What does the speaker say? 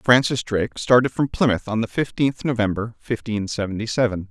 Francis Drake started from Plymouth on the 15th November, 1577.